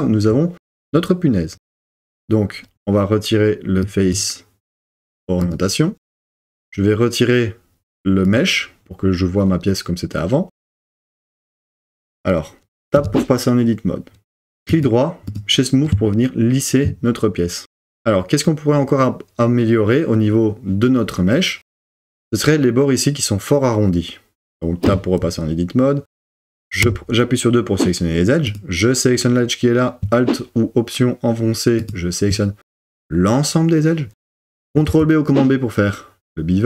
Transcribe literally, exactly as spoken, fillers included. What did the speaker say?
nous avons notre punaise. Donc, on va retirer le face orientation. Je vais retirer le mesh pour que je vois ma pièce comme c'était avant. Alors, tab pour passer en edit mode. Clic droit, chez Smooth pour venir lisser notre pièce. Alors, qu'est-ce qu'on pourrait encore améliorer au niveau de notre mesh? Ce serait les bords ici qui sont fort arrondis. Donc, tab pour repasser en edit mode. J'appuie sur deux pour sélectionner les edges. Je sélectionne l'edge qui est là. Alt ou option enfoncé. Je sélectionne l'ensemble des edges. contrôle B ou commande B pour faire le bevel.